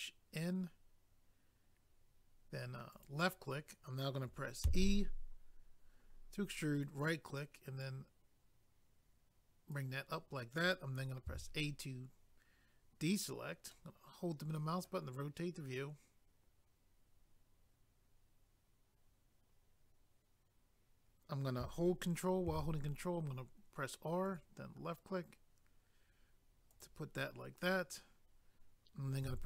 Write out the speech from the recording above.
in, then left click. I'm now going to press E to extrude, right click, and then bring that up like that. I'm then going to press A to deselect. I'm going to hold the middle mouse button to rotate the view. I'm going to hold control. While holding control, I'm going to press R, then left click to put that like that. And then I'm going to